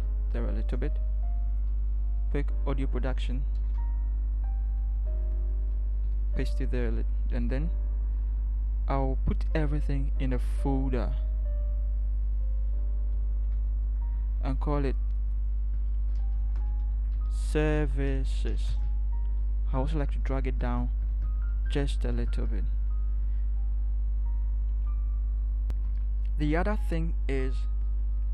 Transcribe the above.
there a little bit. Pick audio production, paste it there, and then I'll put everything in a folder and call it services. I also like to drag it down just a little bit. The other thing is